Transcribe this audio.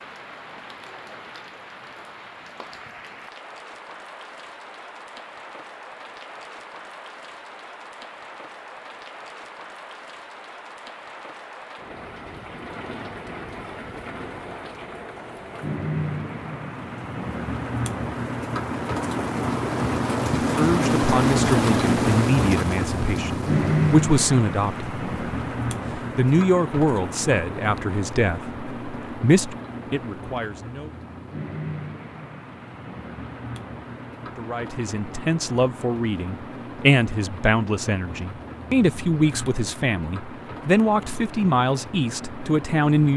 Mr. Lincoln's immediate emancipation, which was soon adopted. The New York World said after his death, "It requires no to write his intense love for reading and his boundless energy." He stayed a few weeks with his family, then walked 50 miles east to a town in New York